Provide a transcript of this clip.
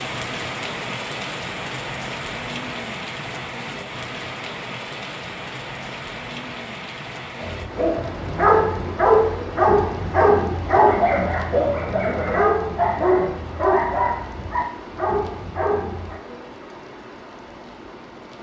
(no speech)